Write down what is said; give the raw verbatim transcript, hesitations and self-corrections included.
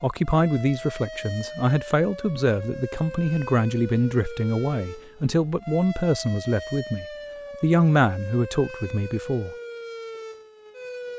Occupied with these reflections, I had failed to observe that the company had gradually been drifting away, until but one person was left with me, the young man who had talked with me before.